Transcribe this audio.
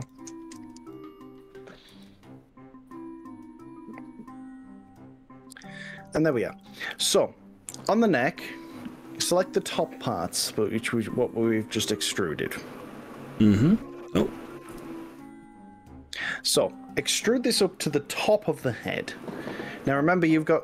And there we are. So, on the neck, select the top parts, what we've just extruded. Mm-hmm. Oh. So, extrude this up to the top of the head. Now remember, you've got